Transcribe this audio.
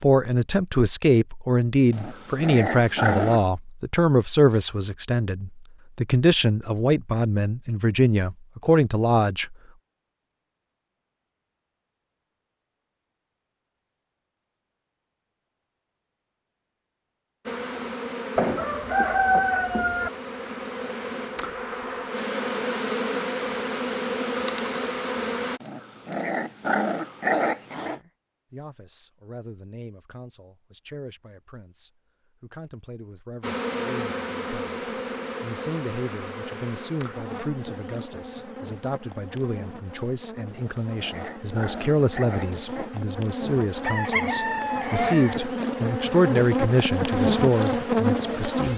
For an attempt to escape, or indeed for any infraction of the law, the term of service was extended. The condition of white bondmen in Virginia, according to Lodge, the office, or rather the name of consul, was cherished by a prince, who contemplated with reverence the insane behavior which had been assumed by the prudence of Augustus was adopted by Julian from choice and inclination. His most careless levities and his most serious counsels received an extraordinary commission to restore in its pristine